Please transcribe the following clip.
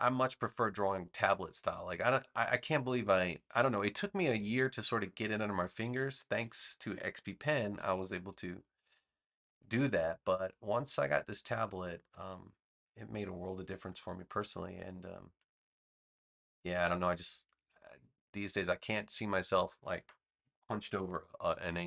I much prefer drawing tablet style. Like I can't believe I don't know. It took me a year to sort of get it under my fingers. Thanks to XP Pen, I was able to do that. But once I got this tablet, it made a world of difference for me personally. And yeah, I don't know. These days I can't see myself like hunched over an